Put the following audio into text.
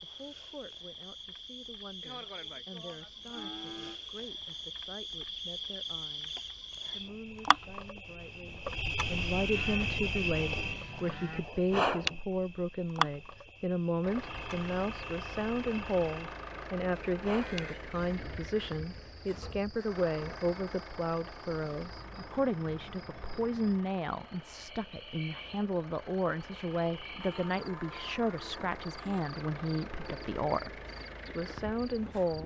The whole court went out to see the wonder, and their astonishment was great at the sight which met their eyes. The moon was shining brightly, and lighted him to the lake, where he could bathe his poor broken legs. In a moment the mouse was sound and whole, and after thanking the kind physician, it scampered away over the plowed furrows. Accordingly, she took a poisoned nail and stuck it in the handle of the oar in such a way that the knight would be sure to scratch his hand when he picked up the oar. It was sound and whole,